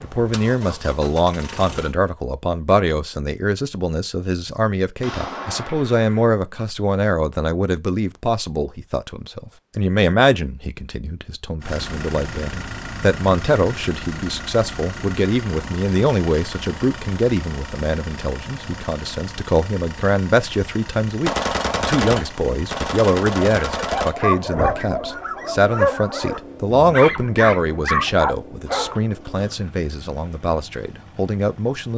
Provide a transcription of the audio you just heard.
Porvenir must have a long and confident article upon Barrios and the irresistibleness of his army of Cayta. I suppose I am more of a Costaguanero than I would have believed possible, he thought to himself. And you may imagine, he continued, his tone passing into light banter, that Montero, should he be successful, would get even with me in the only way such a brute can get even with a man of intelligence who condescends to call him a gran bestia 3 times a week. The 2 youngest boys, with yellow Ribieras, cockades in their caps, sat on the front seat. The long open gallery was in shadow, with its screen of plants and vases along the balustrade, holding out motionless